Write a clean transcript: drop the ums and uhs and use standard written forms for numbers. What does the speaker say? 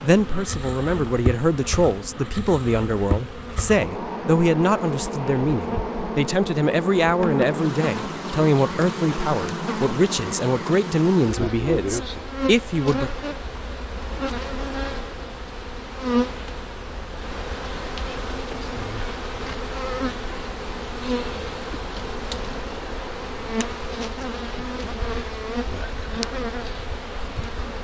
Then Percival remembered what he had heard the Trolls, the people of the underworld, say, though he had not understood their meaning. They tempted him every hour and every day, telling him what earthly power, what riches, and what great dominions would be his, if he would...